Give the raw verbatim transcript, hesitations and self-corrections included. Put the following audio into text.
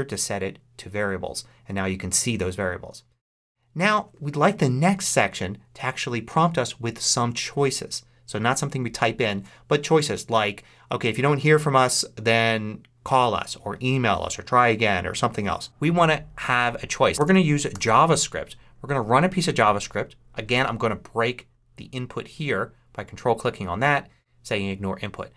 to set it to variables. And now you can see those variables. Now we'd like the next section to actually prompt us with some choices. So not something we type in, but choices like, okay, if you don't hear from us, then call us or email us or try again or something else. We want to have a choice. We're going to use JavaScript. We're going to run a piece of JavaScript. Again, I'm going to break the input here by control clicking on that, saying ignore input.